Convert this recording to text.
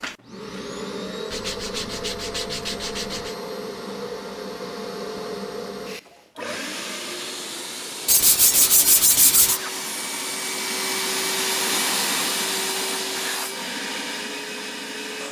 (no speech)